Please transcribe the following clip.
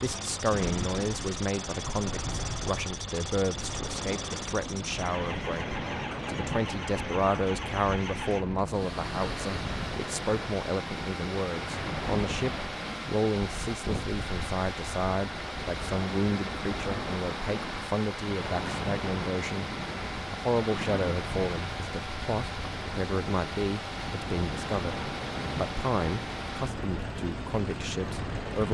This scurrying noise was made by the convicts rushing to their berths to escape the threatened shower of grape. To the 20 desperadoes cowering before the muzzle of the howitzer, it spoke more eloquently than words. On the ship, rolling ceaselessly from side to side, like some wounded creature in the opaque profundity of that stagnant ocean, a horrible shadow had fallen, as the plot, whatever it might be, had been discovered. But time, accustomed to convict ships,